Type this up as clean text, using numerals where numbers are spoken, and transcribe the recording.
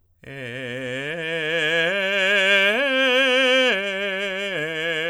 (no speech)